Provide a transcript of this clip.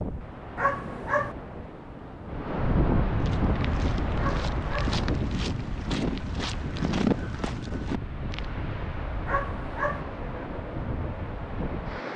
(no speech)